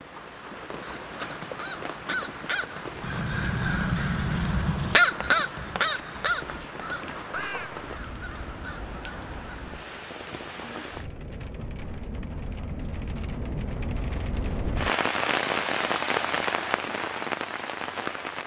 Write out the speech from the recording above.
(no speech)